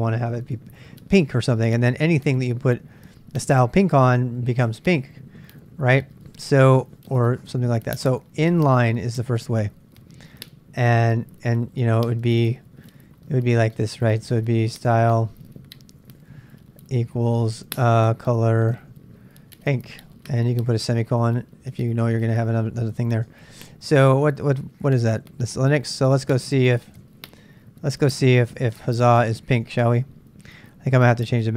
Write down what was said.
want to have it be pink or something, and then anything that you put the style pink on becomes pink, right? So, or something like that. So inline is the first way, and you know, it would be like this, right? So it'd be style equals color pink, and you can put a semicolon if you know you're going to have another thing there. So what is that? This Linux. So let's go see if Huzzah is pink, shall we? I think I'm gonna have to change the